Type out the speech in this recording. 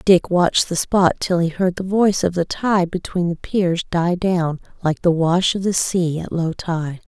Dick watched the spot till he heard the voice of the tide between the piers die down like the wash of the sea at low tide.